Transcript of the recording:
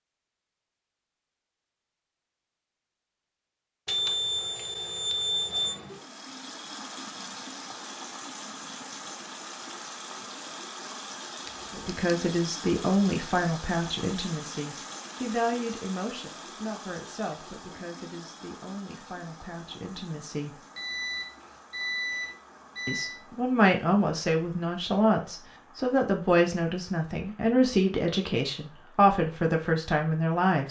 Because it is the only final path to intimacy, he valued emotion, not for itself, but because it is the only final path to intimacy. One might almost say with nonchalance, so that the boys noticed nothing and received education, often for the first time in their lives.